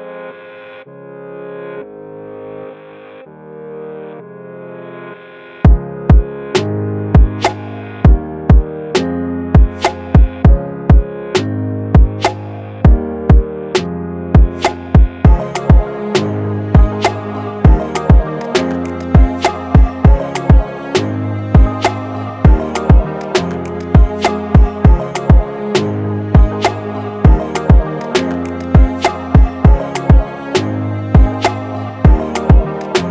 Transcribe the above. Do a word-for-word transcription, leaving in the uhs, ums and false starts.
(no speech)